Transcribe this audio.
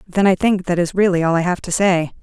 then I think that is really all I have to say.